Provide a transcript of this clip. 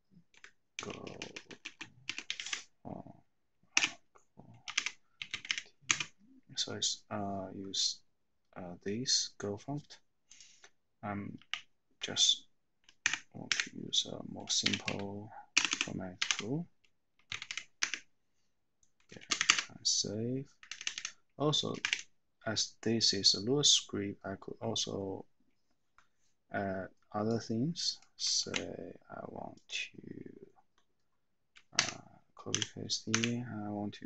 so it's use this Go font. I'm just want to use a more simple format tool. Save. Also, as this is a Lua script, I could also add other things. Say I want to copy paste here. I want to